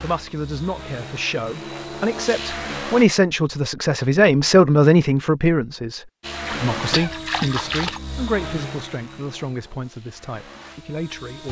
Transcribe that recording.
The muscular does not care for show, and except when essential to the success of his aim, seldom does anything for appearances. Democracy, industry, and great physical strength are the strongest points of this type. Articulatory